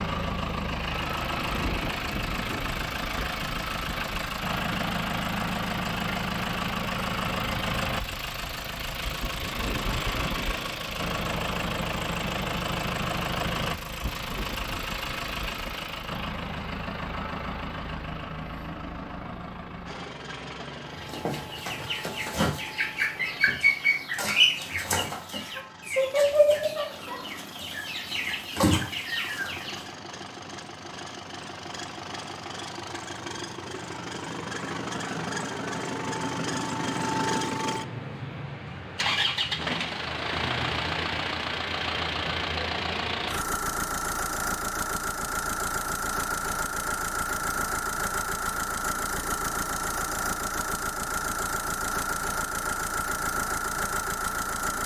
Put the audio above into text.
(no speech)